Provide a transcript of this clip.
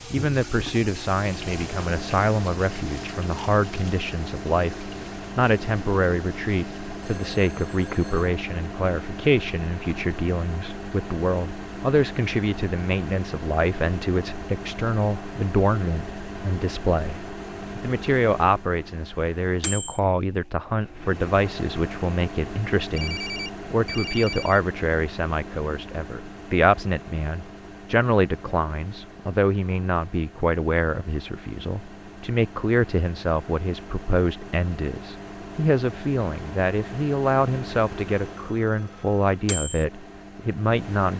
Even the pursuit of science may become an asylum of refuge from the hard conditions of life, not a temporary retreat for the sake of recuperation and clarification in future dealings with the world. Others contribute to the maintenance of life and to its external adornment and display. If the material operates in this way, there is no call either to hunt for devices which will make it interesting or to appeal to arbitrary semi-coerced effort. The obstinate man generally declines, although he may not be quite aware of his refusal, to make clear to himself what his proposed end is. He has a feeling that if he allowed himself to get a clear and full idea of it, it might not